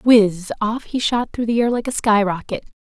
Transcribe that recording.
Whiz, off he shot through the air like a skyrocket.